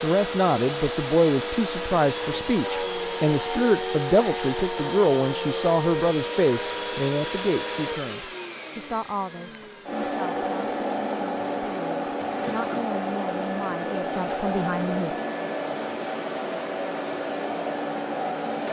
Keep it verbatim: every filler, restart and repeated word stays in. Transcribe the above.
The rest nodded, but the boy was too surprised for speech, and the spirit of deviltry took the girl when she saw her brother's face, and at the gate she turned. She saw all this, and felt not knowing more than why he had jumped from behind the mist.